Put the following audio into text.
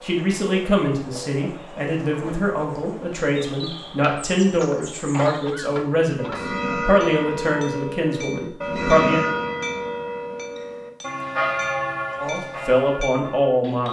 She'd recently come into the city and had lived with her uncle, a tradesman, not 10 doors from Margaret's own residence, partly on the terms of a kinswoman, partly all fell upon all my